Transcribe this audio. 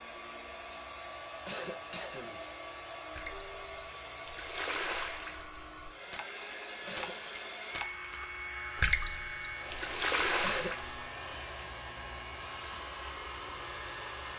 (no speech)